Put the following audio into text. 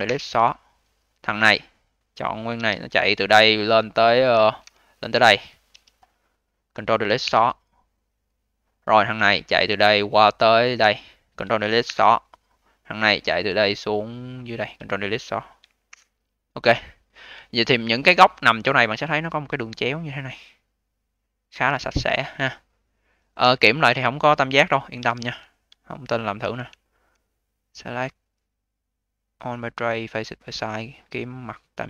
Philip Short. Thằng này chọn nguyên này, nó chạy từ đây lên tới đây. Control Delete Short. Rồi thằng này chạy từ đây qua tới đây. Control Delete Short. Thằng này chạy từ đây xuống dưới đây. Control Delete Short. Ok. Vậy thì những cái góc nằm chỗ này bạn sẽ thấy nó có một cái đường chéo như thế này. Khá là sạch sẽ ha. Kiểm lại thì không có tam giác đâu, yên tâm nha. Không tin làm thử nè. Select on by tray, face it by side, kiếm mặt tam